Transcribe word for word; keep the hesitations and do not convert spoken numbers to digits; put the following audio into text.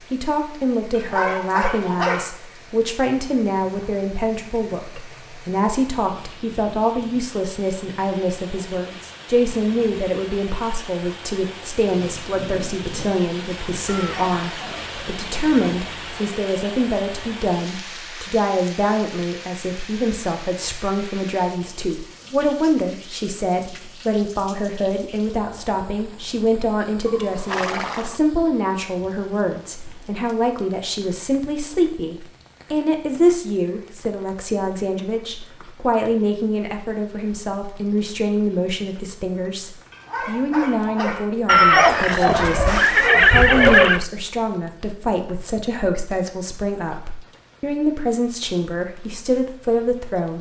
He talked and looked at her laughing eyes, which frightened him now with their impenetrable look, and as he talked, he felt all the uselessness and idleness of his words. Jason knew that it would be impossible to withstand this bloodthirsty battalion with his single arm, but determined, since there was nothing better to be done, to die as valiantly as if he himself had sprung from a dragon's tooth. "What a wonder," she said, letting fall her hood, and without stopping, she went on into the dressing room. How simple and natural were her words, and how likely that she was simply sleepy. "Anna, is this you?" said Alexey Alexandrovitch, quietly making an effort over himself and restraining the motion of his fingers. "You and your nine and forty arguments, my boy Jason, are hardly numerous or strong enough to fight with such a host as will spring up." Entering the presence chamber, he stood at the foot of the throne,